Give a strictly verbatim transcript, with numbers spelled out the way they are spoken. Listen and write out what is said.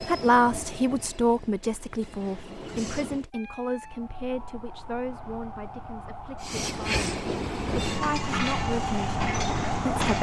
At last he would stalk majestically forth, imprisoned in collars compared to which those worn by Dickens afflicted by the price is not worth mentioning.